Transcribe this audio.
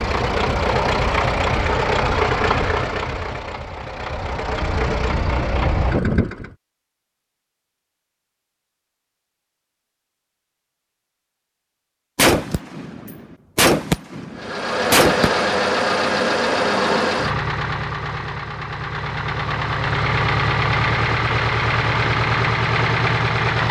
(no speech)